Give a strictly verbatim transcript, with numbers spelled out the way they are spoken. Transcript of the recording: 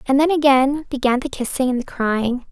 and then again began the kissing and the crying.